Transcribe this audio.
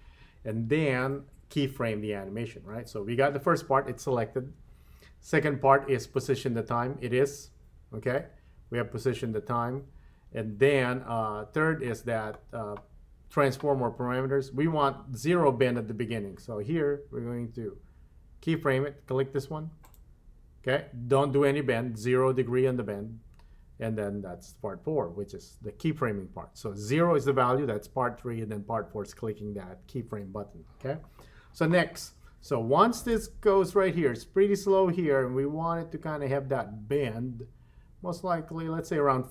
and then keyframe the animation, right? So we got the first part, it's selected. Second part is position the time, it is, okay? We have positioned the time. And then third is that transform or parameters. We want 0 bend at the beginning. So here we're going to keyframe it, click this one. Okay, don't do any bend, 0 degree on the bend. And then that's part 4, which is the keyframing part. So 0 is the value, that's part 3, and then part 4 is clicking that keyframe button, okay? So next, so once this goes right here, it's pretty slow here, and we want it to kind of have that bend, most likely, let's say around